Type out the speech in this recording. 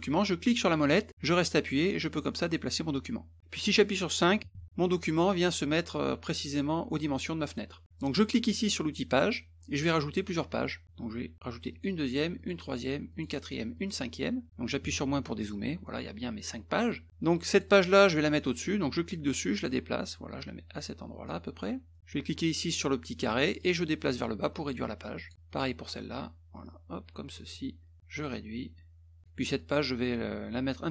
document, je clique sur la molette, je reste appuyé et je peux comme ça déplacer mon document. Puis si j'appuie sur 5, mon document vient se mettre précisément aux dimensions de ma fenêtre. Donc je clique ici sur l'outil page, et je vais rajouter plusieurs pages. Donc je vais rajouter une deuxième, une troisième, une quatrième, une cinquième. Donc j'appuie sur moins pour dézoomer, voilà, il y a bien mes 5 pages. Donc cette page-là, je vais la mettre au-dessus, donc je clique dessus, je la déplace, voilà, je la mets à cet endroit-là à peu près. Je vais cliquer ici sur le petit carré, et je déplace vers le bas pour réduire la page. Pareil pour celle-là, voilà, hop, comme ceci, je réduis. Puis cette page, je vais la mettre un